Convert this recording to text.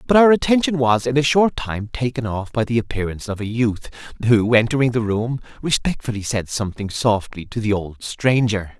But our attention was in a short time taken off by the appearance of a youth, who, entering the room, respectfully said something softly to the old stranger.